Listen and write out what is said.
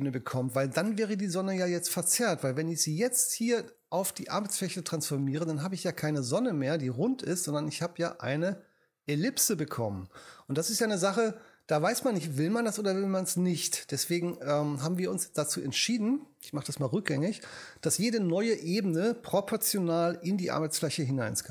bekommt, weil dann wäre die Sonne ja jetzt verzerrt, weil wenn ich sie jetzt hier auf die Arbeitsfläche transformiere, dann habe ich ja keine Sonne mehr, die rund ist, sondern ich habe ja eine Ellipse bekommen. Und das ist ja eine Sache, da weiß man nicht, will man das oder will man es nicht. Deswegen haben wir uns dazu entschieden, ich mache das mal rückgängig, dass jede neue Ebene proportional in die Arbeitsfläche hineinskaliert.